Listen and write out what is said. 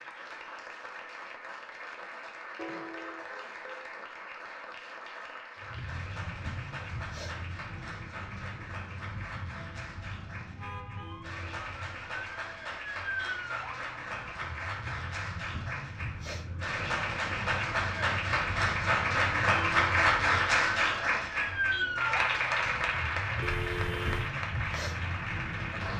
(no speech)